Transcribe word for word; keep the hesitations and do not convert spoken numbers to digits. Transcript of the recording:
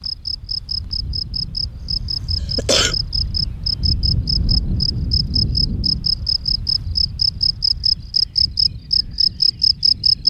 (no speech)